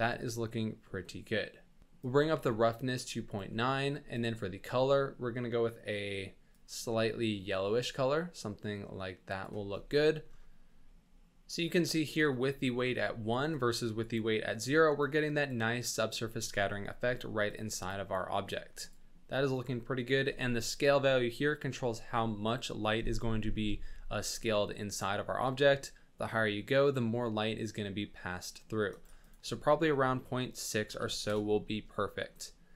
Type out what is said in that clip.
That is looking pretty good. We'll bring up the roughness 2.9, and then for the color, we're gonna go with a slightly yellowish color. Something like that will look good. So you can see here with the weight at 1 versus with the weight at 0, we're getting that nice subsurface scattering effect right inside of our object. That is looking pretty good, and the scale value here controls how much light is going to be scaled inside of our object. The higher you go, the more light is going to be passed through. So probably around 0.6 or so will be perfect.